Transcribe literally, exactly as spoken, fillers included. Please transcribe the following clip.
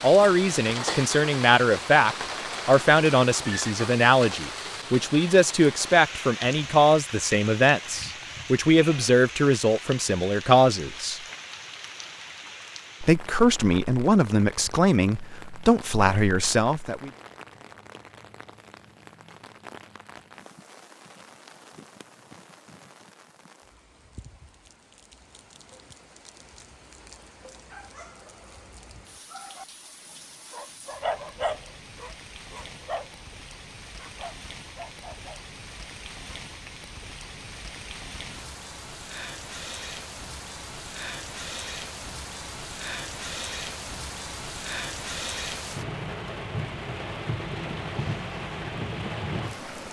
All our reasonings concerning matter of fact are founded on a species of analogy, which leads us to expect from any cause the same events, which we have observed to result from similar causes. They cursed me, and one of them exclaiming, "Don't flatter yourself that we..."